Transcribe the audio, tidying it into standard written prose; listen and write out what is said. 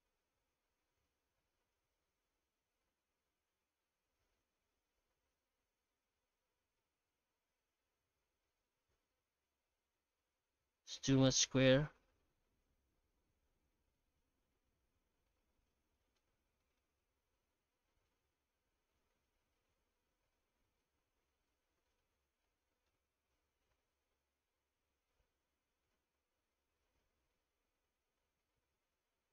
It's too much square.